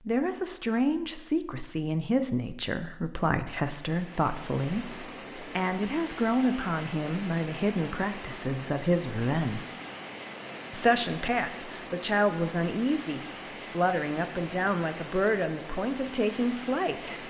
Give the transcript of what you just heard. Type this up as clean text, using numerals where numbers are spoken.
"There is a strange secrecy in his nature," replied Hester, thoughtfully, "and it has grown upon him by the hidden practices of his Ren." The session passed. The child was uneasy, fluttering up and down like a bird on the point of taking flight.